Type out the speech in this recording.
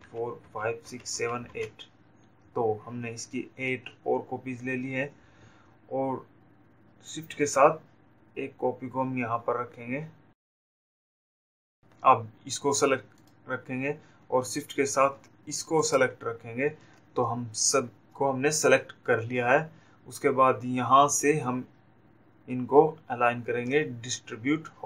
4 5 6 7 8। तो हमने इसकी 8 और कॉपीज ले ली है और शिफ्ट के साथ एक कॉपी को हम यहाँ पर रखेंगे। अब इसको सेलेक्ट रखेंगे और शिफ्ट के साथ इसको सेलेक्ट रखेंगे। तो हम सबको हमने सेलेक्ट कर लिया है। उसके बाद यहाँ से हम इनको अलाइन करेंगे डिस्ट्रीब्यूट